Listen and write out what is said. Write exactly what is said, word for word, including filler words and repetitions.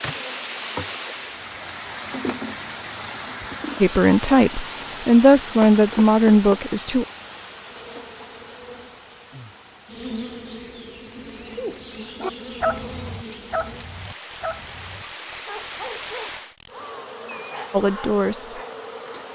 paper and type, and thus learned that the modern book is too solid doors.